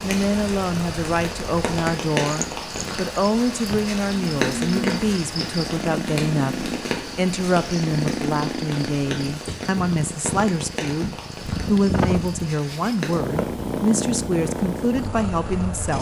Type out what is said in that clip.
The men alone had the right to open our door, but only to bring in our mules and the bees we took without getting up, interrupting them with laughter and gaiety. I'm on Mrs. Sliderskew, who was unable to hear one word. Mr. Squeers concluded by helping himself